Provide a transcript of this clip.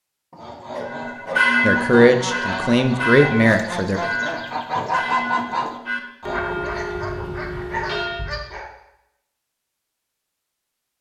their courage and claimed great merit for their